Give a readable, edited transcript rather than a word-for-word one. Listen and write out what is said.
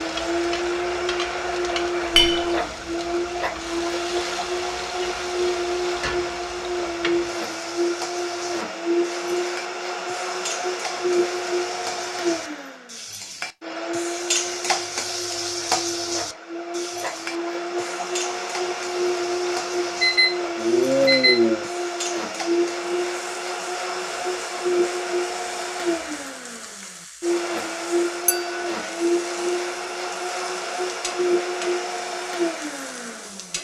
(no speech)